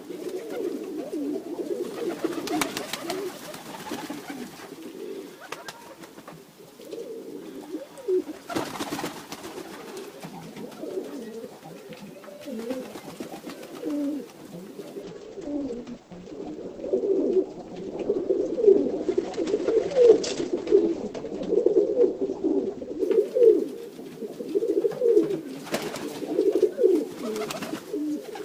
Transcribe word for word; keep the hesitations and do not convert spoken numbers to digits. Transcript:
(no speech)